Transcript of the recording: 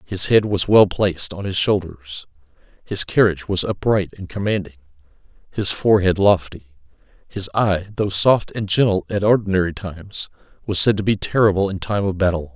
His head was well placed on his shoulders. His carriage was upright and commanding, his forehead lofty. His eye, though soft and gentle at ordinary times, was said to be terrible in time of battle.